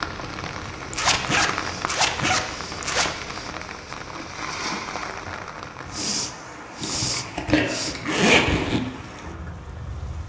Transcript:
(no speech)